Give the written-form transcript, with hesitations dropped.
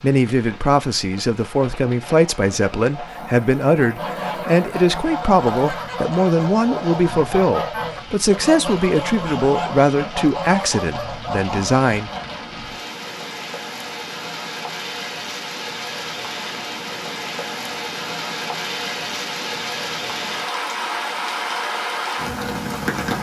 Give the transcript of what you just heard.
Many vivid prophecies of the forthcoming flights by Zeppelin have been uttered, and it is quite probable that more than one will be fulfilled. But success will be attributable rather to accident than design.